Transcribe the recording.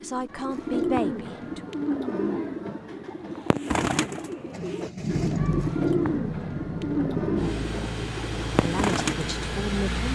So I can't be babied. Calamity which had fallen upon